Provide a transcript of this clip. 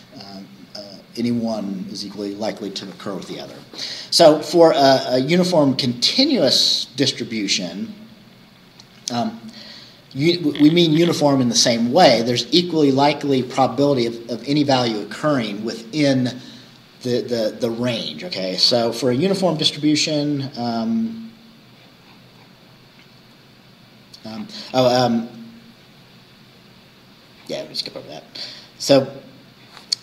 any one is equally likely to occur with the other. So for a uniform continuous distribution, we mean uniform in the same way. There's equally likely probability of any value occurring within the range. Okay, so for a uniform distribution, yeah, let me skip over that. So